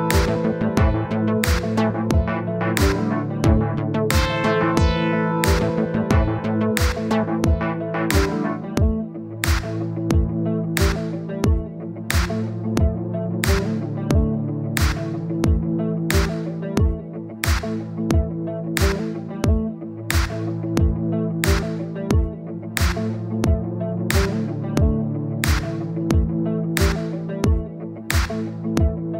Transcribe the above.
(no speech)